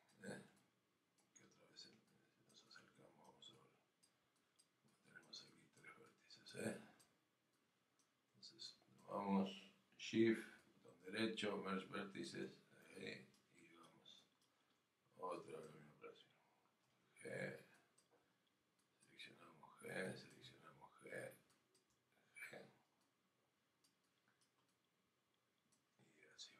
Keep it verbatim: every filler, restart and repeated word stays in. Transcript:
¿Eh? Que otra vez si nos acercamos vamos a ver. Tenemos aquí tres vértices. ¿Eh? Entonces vamos, Shift, botón derecho, Merge vértices. ¿Eh? Y vamos. Otra vez la misma operación. G. Seleccionamos G, seleccionamos G. G. Y así